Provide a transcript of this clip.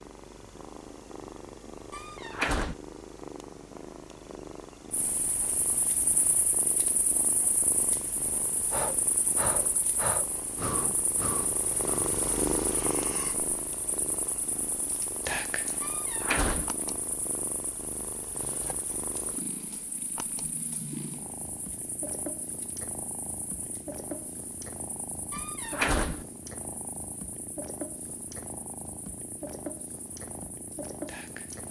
(no speech)